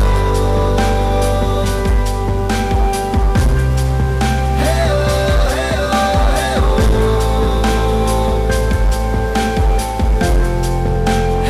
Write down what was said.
(no speech)